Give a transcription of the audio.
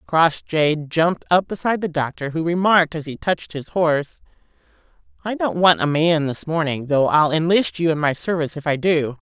Crossjay jumped up beside the doctor, who remarked as he touched his horse, "I don't want a man this morning, though I'll enlist you in my service if I do."